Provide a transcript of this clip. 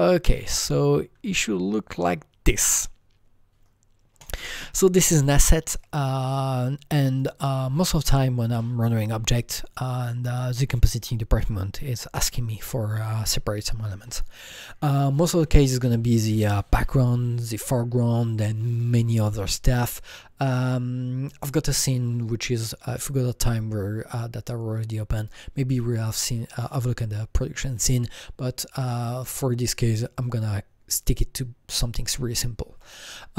Okay, so it should look like this. So this is an asset, and most of the time when I'm rendering object and the compositing department is asking me for separate some elements. Most of the case is going to be the background, the foreground, and many other stuff. I've got a scene which is, I forgot the time where that are already open. Maybe we have seen have a look at the production scene, but for this case I'm gonna stick it to something really simple.